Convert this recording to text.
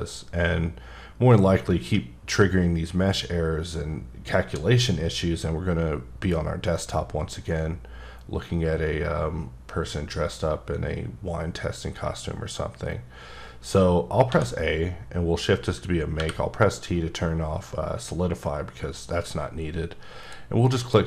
and more than likely keep triggering these mesh errors and calculation issues, and we're going to be on our desktop once again looking at a person dressed up in a wine testing costume or something. So I'll press A and we'll shift this to be a make. I'll press T to turn off solidify because that's not needed, and we'll just click